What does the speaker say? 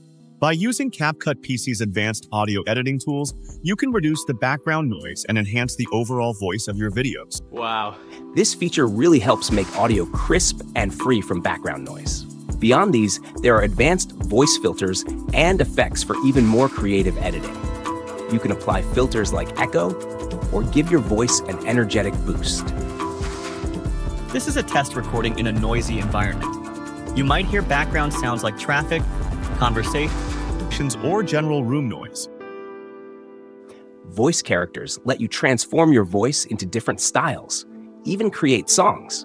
By using CapCut PC's advanced audio editing tools, you can reduce the background noise and enhance the overall voice of your videos. Wow. This feature really helps make audio crisp and free from background noise. Beyond these, there are advanced voice filters and effects for even more creative editing. You can apply filters like echo or give your voice an energetic boost. This is a test recording in a noisy environment. You might hear background sounds like traffic, conversations, or general room noise. Voice characters let you transform your voice into different styles, even create songs.